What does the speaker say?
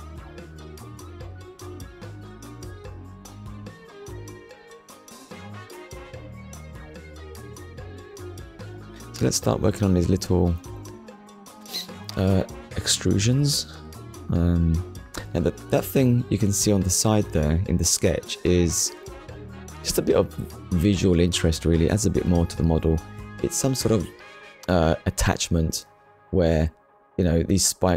So let's start working on these little extrusions. And that thing you can see on the side there in the sketch is just a bit of visual interest, really. It adds a bit more to the model. It's some sort of attachment where, you know, these spikes